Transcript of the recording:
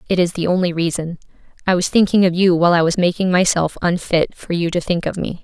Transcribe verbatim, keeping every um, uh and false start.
It is the only reason. I was thinking of you while I was making myself unfit for you to think of me.